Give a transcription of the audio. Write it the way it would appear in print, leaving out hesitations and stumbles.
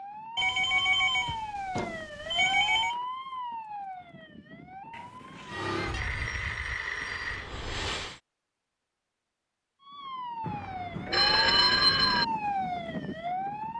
(no speech)